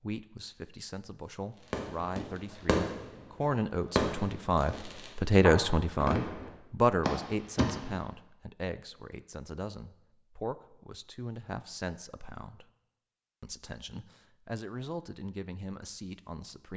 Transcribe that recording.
Wheat was 50 cents a bushel, rye 33, corn and oats were 25, potatoes 25, butter was 8 cents a pound, and eggs were 8 cents a dozen. Pork was 2.5 cents a pound. Attention, as it resulted in giving him a seat on the Supreme